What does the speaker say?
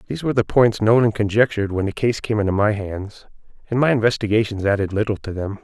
These were the points known and conjectured when the case came into my hands, and my investigations added little to them.